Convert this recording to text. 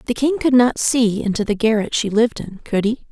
The king could not see into the garret she lived in, could he?